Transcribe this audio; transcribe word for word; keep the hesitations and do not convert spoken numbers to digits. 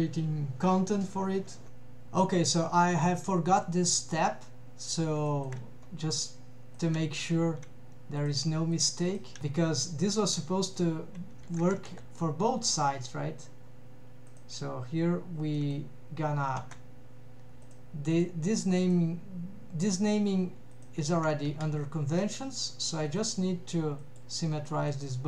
creating content for it. Okay, so I have forgot this step, so just to make sure there is no mistake, because this was supposed to work for both sides, right? So here we gonna the, this naming this naming is already under conventions, so I just need to symmetrize this